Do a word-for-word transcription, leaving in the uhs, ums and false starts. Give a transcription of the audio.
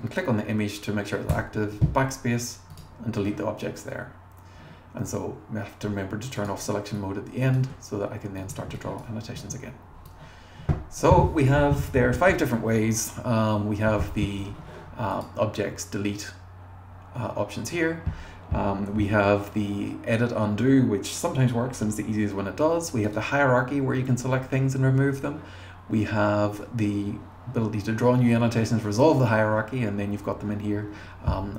and click on the image to make sure it's active, backspace, and delete the objects there. And so we have to remember to turn off selection mode at the end so that I can then start to draw annotations again. So we have there five different ways. Um, we have the uh, objects delete uh, options here. Um, we have the edit undo, which sometimes works and is the easiest when it does. We have the hierarchy where you can select things and remove them. We have the ability to draw new annotations, resolve the hierarchy, and then you've got them in here. Um,